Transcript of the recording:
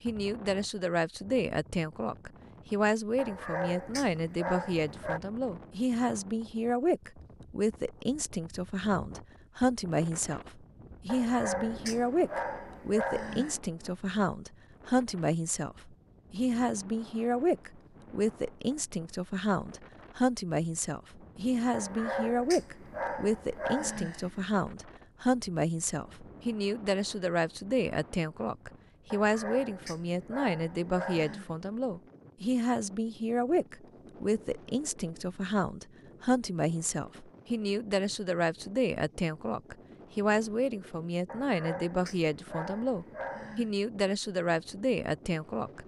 He knew that I should arrive today at 10 o'clock. He was waiting for me at 9 at the Barrière de Fontainebleau. He has been here a week, with the instinct of a hound, hunting by himself. He has been here a week, with the instinct of a hound, hunting by himself. He has been here a week, with the instinct of a hound, hunting by himself. He has been here a week, with the instinct of a hound, hunting by himself. He knew that I should arrive today at 10 o'clock. He was waiting for me at 9 at the Barrière de Fontainebleau. He has been here a week, with the instinct of a hound, hunting by himself. He knew that I should arrive today at 10 o'clock. He was waiting for me at 9 at the Barrière de Fontainebleau. He knew that I should arrive today at 10 o'clock.